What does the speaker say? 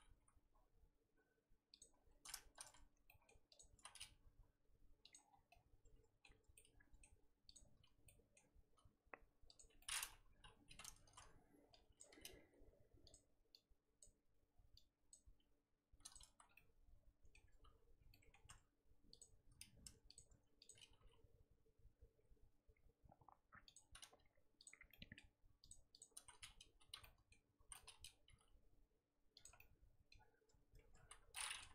(no speech)